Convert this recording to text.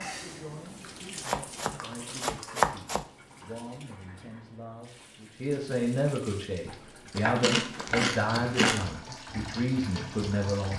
Here say never could shake. The other has died at night. His reason could never long